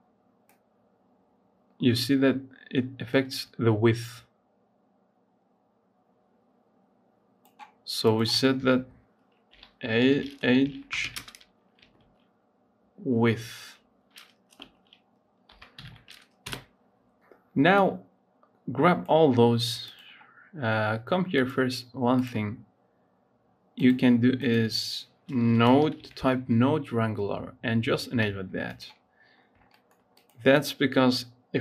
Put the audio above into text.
you see that it affects the width. So we said that age width. Now grab all those. Come here first. One thing you can do is type node wrangler and just enable that. That's because